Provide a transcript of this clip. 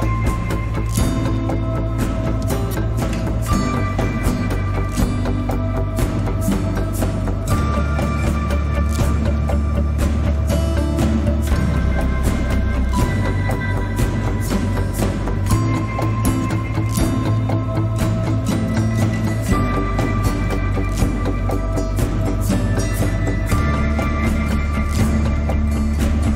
(no speech)